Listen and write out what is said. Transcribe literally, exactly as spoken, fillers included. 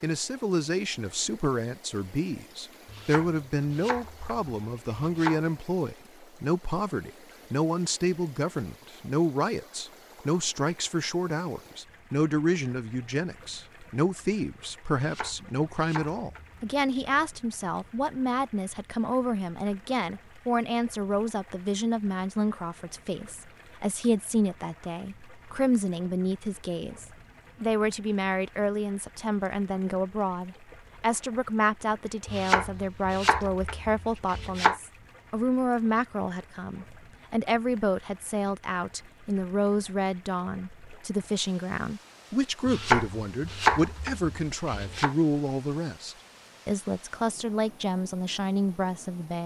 In a civilization of super ants or bees, there would have been no problem of the hungry unemployed, no poverty, no unstable government, no riots, no strikes for short hours, no derision of eugenics, no thieves, perhaps no crime at all. Again he asked himself what madness had come over him, and again for an answer rose up the vision of Magdalen Crawford's face, as he had seen it that day, crimsoning beneath his gaze. They were to be married early in September and then go abroad. Estabrook mapped out the details of their bridal tour with careful thoughtfulness. A rumor of mackerel had come, and every boat had sailed out in the rose-red dawn to the fishing ground. Which group, we'd have wondered, would ever contrive to rule all the rest? Islets clustered like gems on the shining breasts of the bay.